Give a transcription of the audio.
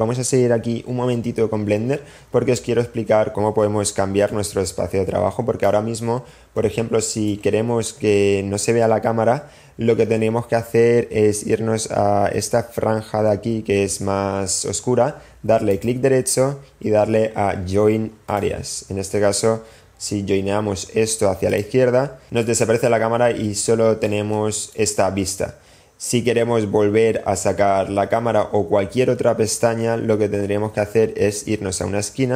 Vamos a seguir aquí un momentito con Blender porque os quiero explicar cómo podemos cambiar nuestro espacio de trabajo, porque ahora mismo, por ejemplo, si queremos que no se vea la cámara, lo que tenemos que hacer es irnos a esta franja de aquí que es más oscura, darle clic derecho y darle a Join Areas. En este caso, si joineamos esto hacia la izquierda, nos desaparece la cámara y solo tenemos esta vista. Si queremos volver a sacar la cámara o cualquier otra pestaña, lo que tendríamos que hacer es irnos a una esquina